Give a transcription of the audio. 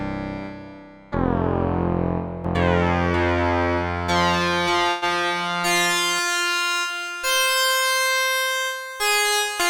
(no speech)